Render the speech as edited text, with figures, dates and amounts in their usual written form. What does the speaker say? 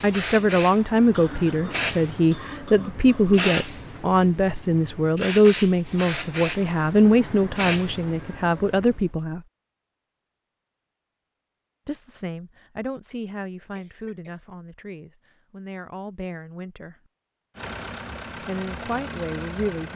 "I discovered a long time ago, Peter," said he, "that the people who get on best in this world are those who make the most of what they have and waste no time wishing they could have what other people have." "Just the same, I don't see how you find food enough on the trees when they are all bare in winter." And in a quiet way we really